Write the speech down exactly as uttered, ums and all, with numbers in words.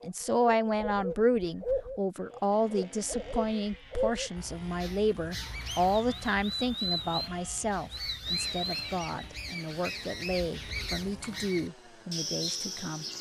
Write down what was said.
And so I went on brooding over all the disappointing portions of my labor, all the time thinking about myself instead of God and the work that lay for me to do in the days to come.